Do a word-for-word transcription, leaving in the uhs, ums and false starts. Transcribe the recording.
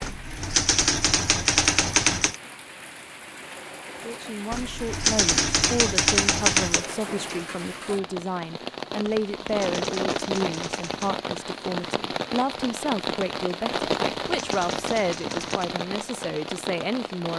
In one short moment, tore the thin covering of sophistry from the cruel design, and laid it bare in all its meanness and heartless deformity. Loved himself a great deal better, which Ralph said it was quite unnecessary to say anything more